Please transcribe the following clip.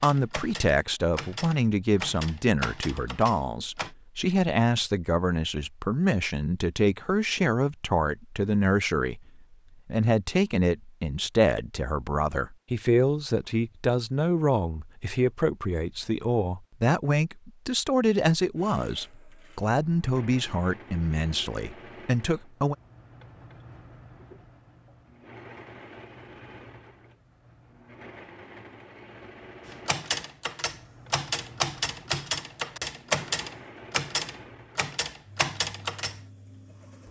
On the pretext of wanting to give some dinner to her dolls, she had asked the governess's permission to take her share of tart to the nursery, and had taken it instead to her brother. He feels that he does no wrong if he appropriates the ore. That wink, distorted as it was, gladdened Toby's heart immensely, and took away.